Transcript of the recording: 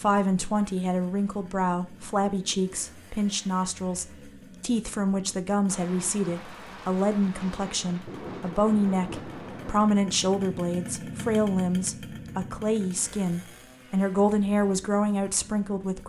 5 had a wrinkled brow, flabby cheeks, pinched nostrils, teeth from which the gums had receded, a leaden complexion, a bony neck, prominent shoulder blades, frail limbs, a clayey skin, and her golden hair was growing out sprinkled with